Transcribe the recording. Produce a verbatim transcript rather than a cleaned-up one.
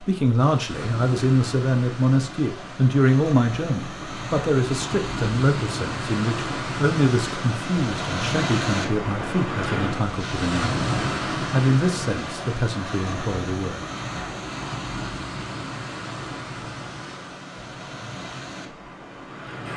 Speaking largely, I was in the Cevennes at Monesquieu, and during all my journey, but there is a strict and local sense in which only this confused and shaggy country at my feet has any title to the name, and in this sense the peasantry employ the word.